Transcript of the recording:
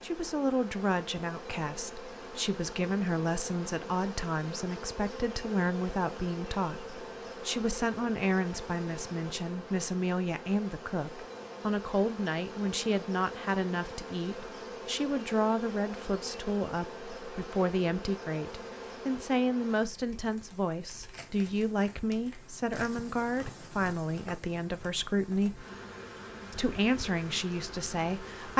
She was a little drudge and outcast. She was given her lessons at odd times and expected to learn without being taught. She was sent on errands by Miss Minchin, Miss Amelia, and the cook. On a cold night, when she had not had enough to eat, she would draw the red footstool up before the empty grate, and say in the most intense voice, "Do you like me?" said Ermengarde, finally, at the end of her scrutiny. To answering she used to say,